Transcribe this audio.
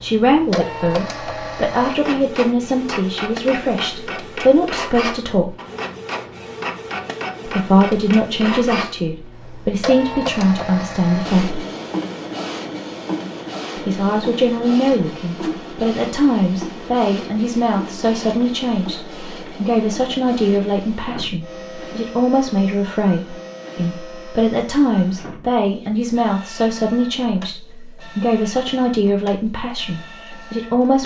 She rambled at first, but after we had given her some tea she was refreshed, though not disposed to talk. Her father did not change his attitude, but he seemed to be trying to understand the fact. His eyes were generally merry-looking, but at times they and his mouth so suddenly changed, and gave her such an idea of latent passion, that it almost made her afraid. But at times they and his mouth so suddenly changed, and gave her such an idea of latent passion, that it almost